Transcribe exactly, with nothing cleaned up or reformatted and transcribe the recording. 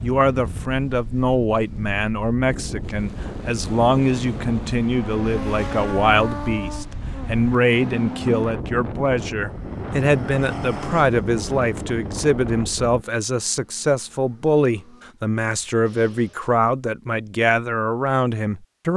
You are the friend of no white man or Mexican as long as you continue to live like a wild beast and raid and kill at your pleasure. It had been the pride of his life to exhibit himself as a successful bully, the master of every crowd that might gather around him.